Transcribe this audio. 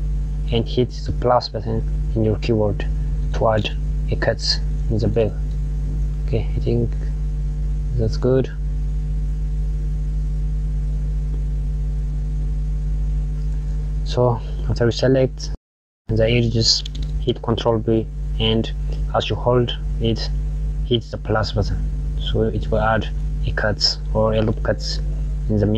and hit the plus button in your keyboard to add a cut in the bell. Okay, I think that's good. So after you select the edges, hit Ctrl B, and as you hold it, hit the plus button, so it will add a cut or a loop cut in the middle.